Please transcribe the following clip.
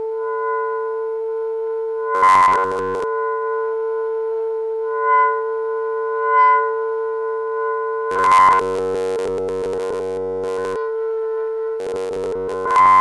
(no speech)